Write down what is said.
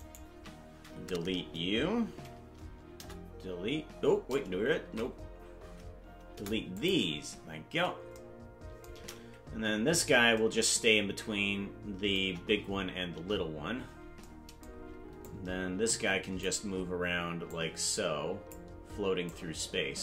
Delete you. Delete. Oh, wait, do it. Nope. Delete these. Thank you. And then this guy will just stay in between the big one and the little one. And then this guy can just move around like so, floating through space.